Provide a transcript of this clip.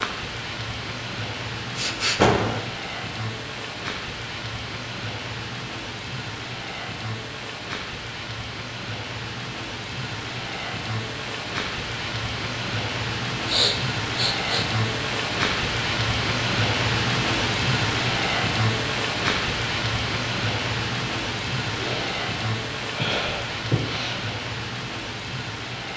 (no speech)